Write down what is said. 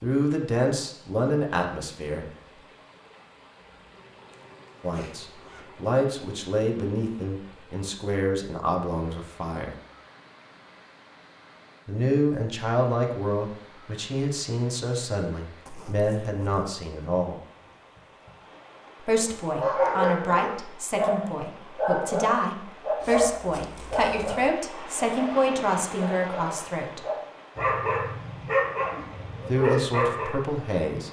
through the dense London atmosphere. Lights which lay beneath them in squares and oblongs of fire. The new and childlike world which he had seen so suddenly, men had not seen at all. First boy, honor bright. Second boy, hope to die. First boy, cut your throat. Second boy, draws finger across throat. Through a sort of purple haze,